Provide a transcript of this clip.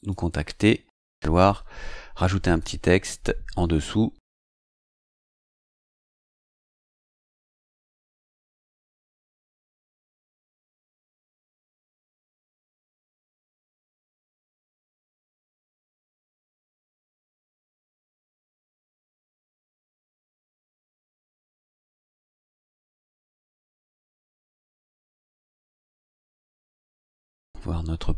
nous contacter, falloir rajouter un petit texte en dessous. Voir notre